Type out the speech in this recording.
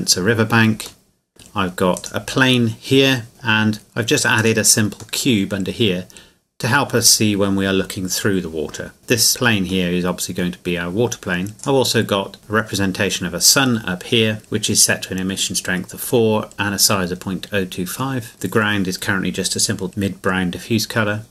It's a riverbank. I've got a plane here, and I've just added a simple cube under here to help us see when we are looking through the water. This plane here is obviously going to be our water plane. I've also got a representation of a sun up here, which is set to an emission strength of 4 and a size of 0.025. The ground is currently just a simple mid-brown diffuse colour.